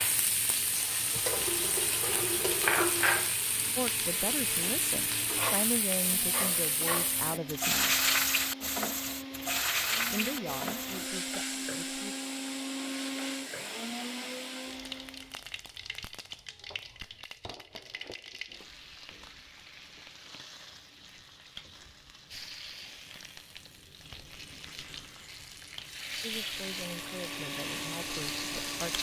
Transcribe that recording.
Fork the better to listen, chiming in, taking the words out of his mouth. In the yard, this is praise and encouragement that was helpful to the